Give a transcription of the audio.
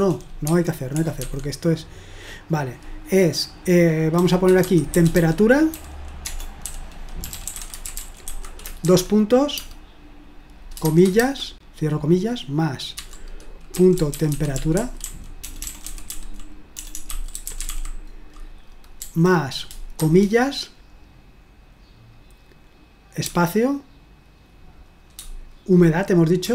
No hay que hacer, porque esto es... Vale, vamos a poner aquí temperatura, 2 puntos, comillas, cierro comillas, más punto temperatura, más comillas, espacio, humedad, hemos dicho.